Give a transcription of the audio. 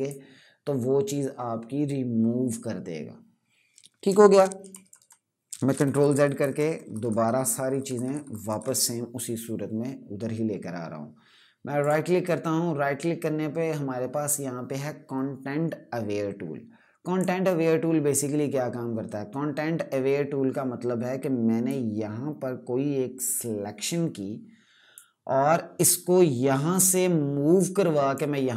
तो वो चीज़ आपकी रिमूव कर देगा। ठीक हो गया। मैं कंट्रोल Z करके दोबारा सारी चीज़ें वापस सेम उसी सूरत में उधर ही लेकर आ रहा हूँ। मैं राइट क्लिक करता हूँ। राइट क्लिक करने पे हमारे पास यहाँ पे है content aware tool. Content aware tool basically क्या काम करता है? कंटेंट अवेयर टूल का मतलब है कि मैंने यहाँ पर कोई एक सिलेक्शन की और इसको यहाँ से मूव करवा के मैं